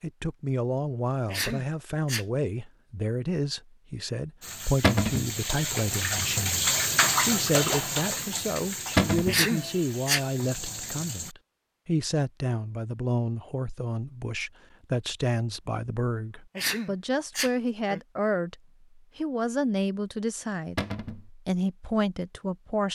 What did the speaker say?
It took me a long while, but I have found the way. There it is, he said, pointing to the typewriting machine. He said if that were so, he really didn't see why I left the convent. He sat down by the blown hawthorn bush that stands by the burg. But just where he had erred, he was unable to decide, and he pointed to a portion